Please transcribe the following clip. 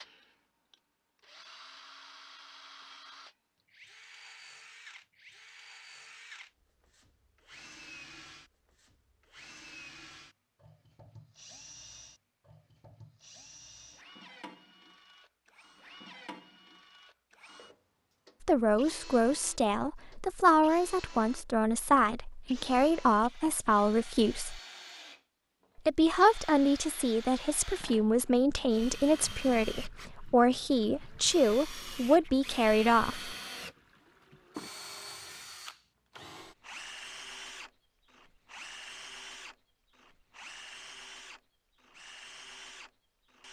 The rose grows stale, the flower is at once thrown aside and carried off as foul refuse. It behoved Undi to see that his perfume was maintained in its purity, or he, Chu, would be carried off.